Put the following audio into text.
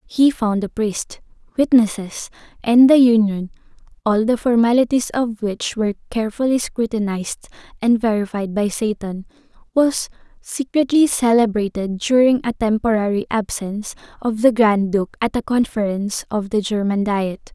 He found the priest, witnesses, and the union, all the formalities of which were carefully scrutinized and verified by Satan, was secretly celebrated during a temporary absence of the Grand Duke at a conference of the German Diet.